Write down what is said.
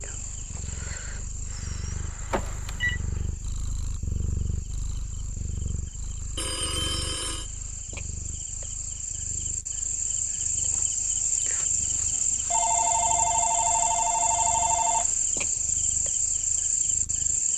(no speech)